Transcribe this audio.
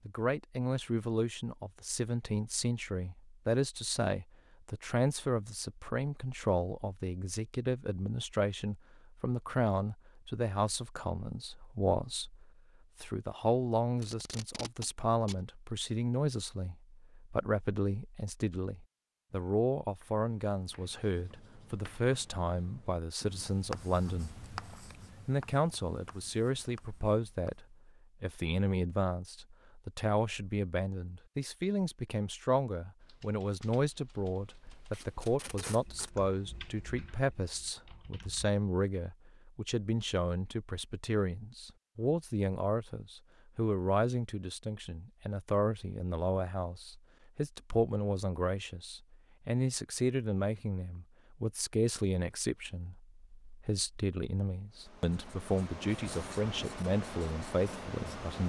the Great English Revolution of the 17th century, that is to say, the transfer of the supreme control of the executive administration from the Crown to the House of Commons, was, through the whole long existence of this Parliament, proceeding noiselessly, but rapidly and steadily. The roar of foreign guns was heard for the first time by the citizens of London. In the Council it was seriously proposed that, if the enemy advanced, the Tower should be abandoned. These feelings became stronger when it was noised abroad that the court was not disposed to treat Papists with the same rigour which had been shown to Presbyterians. Towards the young orators, who were rising to distinction and authority in the lower house, his deportment was ungracious, and he succeeded in making them, with scarcely an exception, his deadly enemies, and performed the duties of friendship manfully and faithfully, but in